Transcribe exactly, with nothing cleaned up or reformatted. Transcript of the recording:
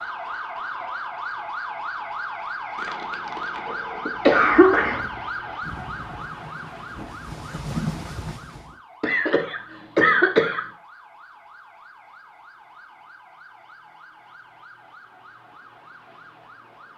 (no speech)